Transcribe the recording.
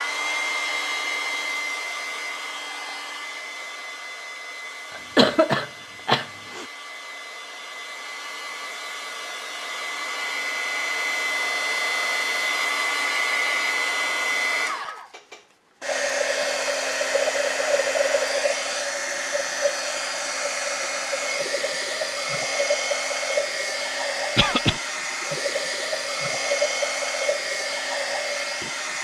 (no speech)